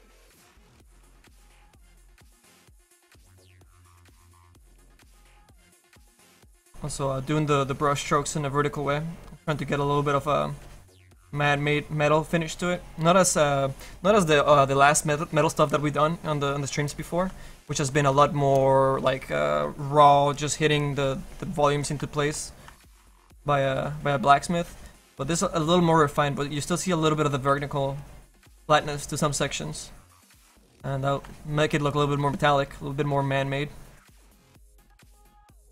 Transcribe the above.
Also doing the brush strokes in a vertical way, trying to get a little bit of a man-made metal finish to it. Not as the last metal stuff that we've done on the streams before, which has been a lot more like raw, just hitting the volumes into place by a blacksmith. But this is a little more refined, but you still see a little bit of the vertical flatness to some sections, and that'll make it look a little bit more metallic, a little bit more man-made.